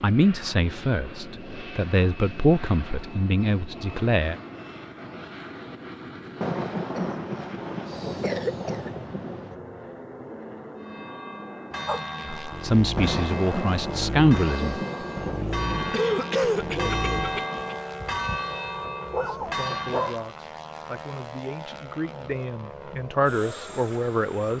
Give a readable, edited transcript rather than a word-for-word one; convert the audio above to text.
I mean to say first, that there is but poor comfort in being able to declare some species of authorised scoundrelism. Like one of the ancient Greek dam in Tartarus, or wherever it was.